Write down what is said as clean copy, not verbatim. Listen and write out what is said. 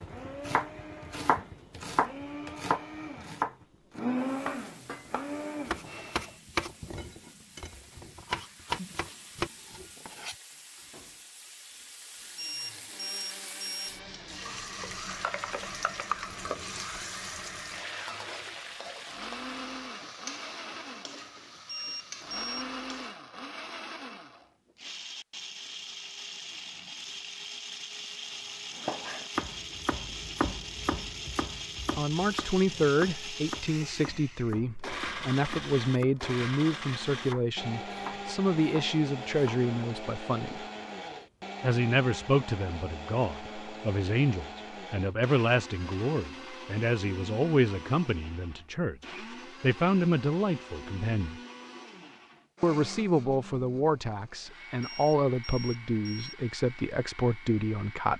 On March 23rd, 1863, an effort was made to remove from circulation some of the issues of Treasury notes by funding. As he never spoke to them but of God, of his angels, and of everlasting glory, and as he was always accompanying them to church, they found him a delightful companion. Were receivable for the war tax and all other public dues except the export duty on cotton.